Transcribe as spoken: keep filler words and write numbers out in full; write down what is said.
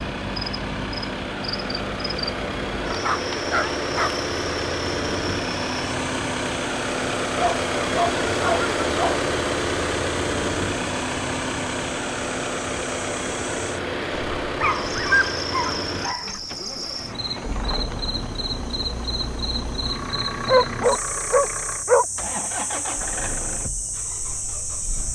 (no speech)